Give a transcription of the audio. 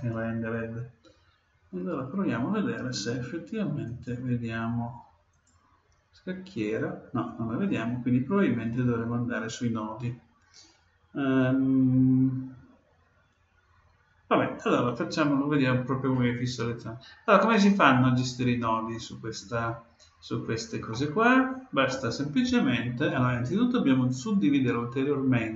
render. Allora proviamo a vedere se effettivamente vediamo scacchiera. No, non la vediamo, quindi probabilmente dovremo andare sui nodi. Vabbè, allora facciamolo, vediamo proprio come vi selezioniamo. Allora, come si fanno a gestire i nodi su queste cose qua? Basta semplicemente, allora, innanzitutto dobbiamo suddividere ulteriormente